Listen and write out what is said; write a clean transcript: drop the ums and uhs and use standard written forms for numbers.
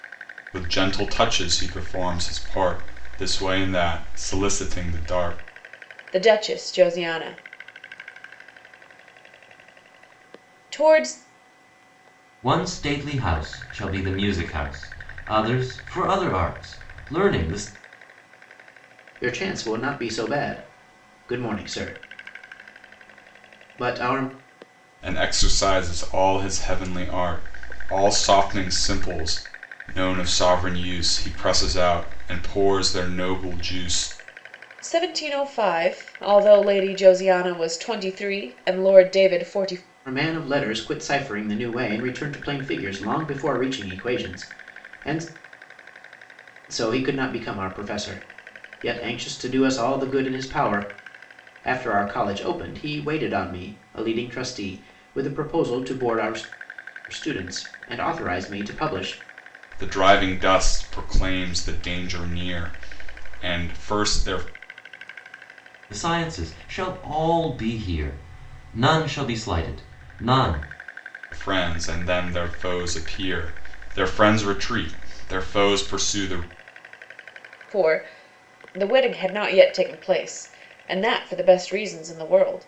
With gentle touches he performs his part, this way and that, soliciting the dart. The Duchess, Josiana. Towards... One stately house shall be the music house, others for other arts, learning this... Your chance will not be so bad. Good morning, sir. But our... And exercises all his heavenly art, all softening simples, known of sovereign use, he presses out, and pours their noble juice. 1705, although Lady Josiana was 23, and Lord David 40... A man of letters quit ciphering the new way and returned to plain figures long before reaching equations, and so he could not become our professor. Yet anxious to do us all the good in his power, after our college opened, he waited on me, a leading trustee, with a proposal to board our students, and authorized me to publish. The driving dust proclaims the danger near, and first the sciences shall all be here. None shall be slighted, none. Friends, and then their foes appear. Their friends retreat, their foes pursue the... For the wedding had not yet taken place, and that for the best reasons in the world.